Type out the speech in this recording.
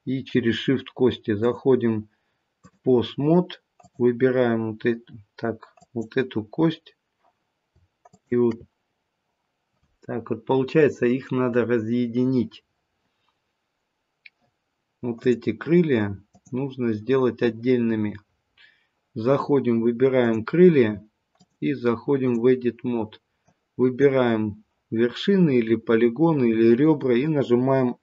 И через Shift кости заходим в Pose Mode. Выбираем вот эту кость. И вот так вот получается, их надо разъединить. Вот эти крылья нужно сделать отдельными. Заходим, выбираем крылья и заходим в Edit Mode. Выбираем вершины или полигоны или ребра и нажимаем